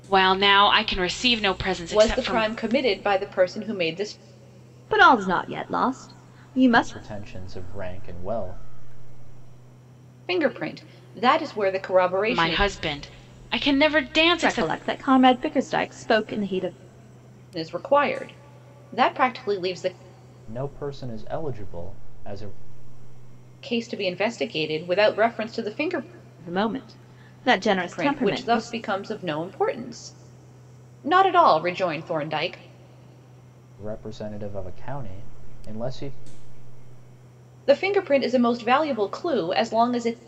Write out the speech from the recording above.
Well, now I can receive no presents except from... Was the crime committed by the person who made this... But all is not yet lost. You must... Pretensions of rank and wealth. Fingerprint. That is where the corroboration... My husband. I can never dance except... Recollect that Comrade Bickersdyke spoke in the heat of... ...is required. That practically leaves the... No person is eligible as a... case to be investigated without reference to the fingerprint. The moment. That generous temperament... Which thus becomes of no importance. Not at all, rejoined Thorndyke. Representative of a county, unless he... The fingerprint is a most valuable clue as long as it...